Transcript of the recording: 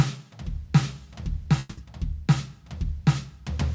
(no speech)